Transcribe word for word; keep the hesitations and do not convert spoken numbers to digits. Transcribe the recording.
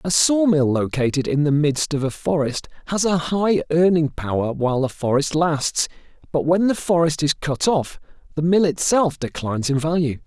A sawmill located in the midst of a forest has a high earning power while the forest lasts, but when the forest is cut off, the mill itself declines in value.